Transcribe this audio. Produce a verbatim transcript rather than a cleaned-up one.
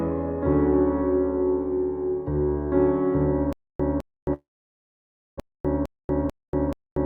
(no speech)